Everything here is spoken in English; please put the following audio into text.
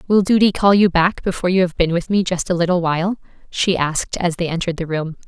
"Will duty call you back before you have been with me just a little while?" she asked as they entered the room.